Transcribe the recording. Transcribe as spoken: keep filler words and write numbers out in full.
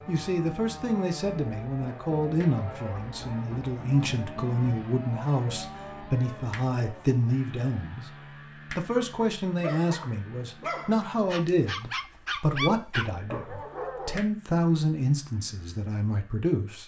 You see, the first thing they said to me when I called in on Florence in the little ancient colonial wooden house beneath the high, thin-leaved elms, the first question they asked me was not how I did, but what did I do? Ten thousand instances that I might produce